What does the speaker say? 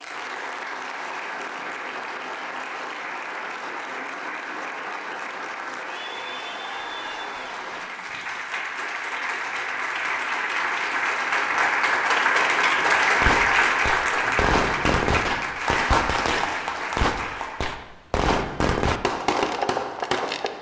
(no speech)